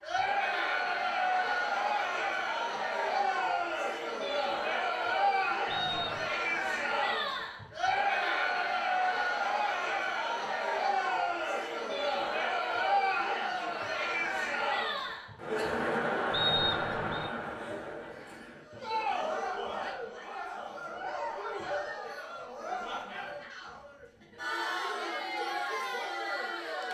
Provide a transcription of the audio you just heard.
(no speech)